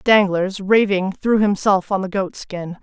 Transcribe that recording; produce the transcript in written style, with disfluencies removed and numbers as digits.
Danglars, raving, threw himself on the goat-skin.